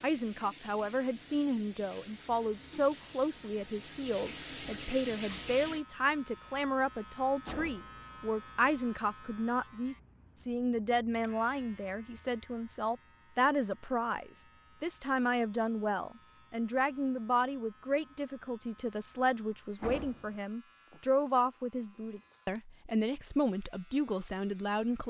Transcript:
Eisenkopf, however, had seen him go and followed so closely at his heels that Peter had barely time to clamber up a tall tree, where Eisenkopf could not reach. Seeing the dead man lying there, he said to himself, "That is a prize. This time I have done well," and dragging the body with great difficulty to the sledge which was waiting for him, drove off with his booty. And the next moment a bugle sounded loud and clear.